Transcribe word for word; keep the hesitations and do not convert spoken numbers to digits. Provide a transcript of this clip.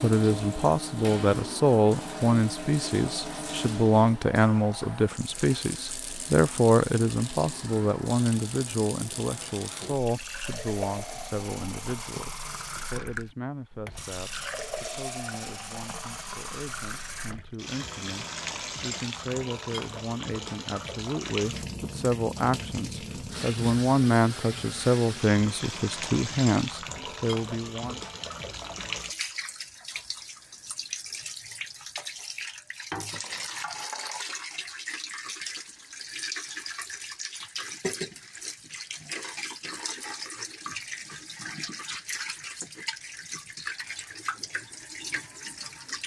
but it is impossible that a soul, one in species, should belong to animals of different species. Therefore, it is impossible that one individual intellectual soul should belong to several individuals. For it is manifest that, supposing there is one principal agent and two instruments, we can say that there is one agent absolutely, with several actions, as when one man touches several things with his two hands, there will be one.